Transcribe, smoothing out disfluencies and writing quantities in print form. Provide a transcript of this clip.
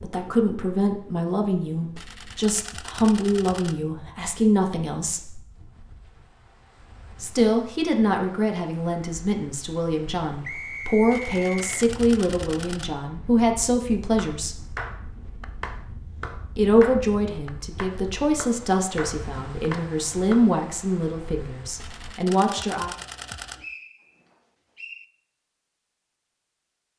But that couldn't prevent my loving you, just humbly loving you, asking nothing else. Still, he did not regret having lent his mittens to William John. Poor, pale, sickly little William John, who had so few pleasures. It overjoyed him to give the choicest dusters he found into her slim, waxen little fingers, and watched her eyes.